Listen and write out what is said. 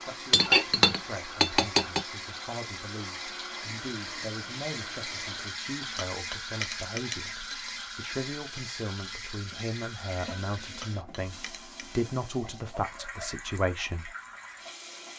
Such a threat and confidence was it hard to believe. Indeed, there was no necessity to accuse her of dishonest behaviour. The trivial concealment between him and her amounted to nothing, did not alter the facts of the situation.